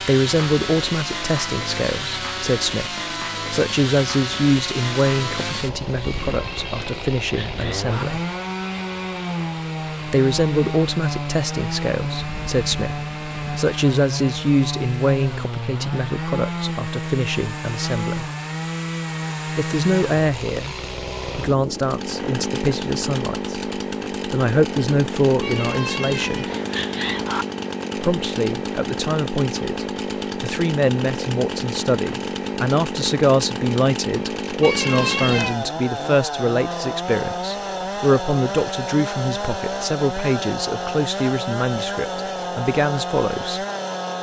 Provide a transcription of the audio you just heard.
They resembled automatic testing scales, said Smith, such as is used in weighing copper-tinted metal products after finishing and assembly. They resembled automatic testing scales, said Smith, such as is used in weighing copper-tinted metal products after finishing and assembling. If there's no air here, he glanced out into the pitiless sunlight, then I hope there's no flaw in our insulation. Promptly, at the time appointed, the three men met in Watson's study, and after cigars had been lighted, Watson asked Farrington to be the first to relate his experience, whereupon the doctor drew from his pocket several pages of closely written manuscript and began as follows.